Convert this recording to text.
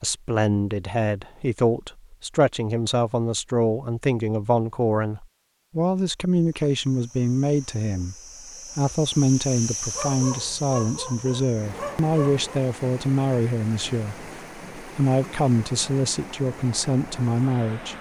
A splendid head, he thought, stretching himself on the straw and thinking of Von Koren. While this communication was being made to him, Athos maintained the profoundest silence and reserve. I wish therefore to marry her, monsieur, and I have come to solicit your consent to my marriage.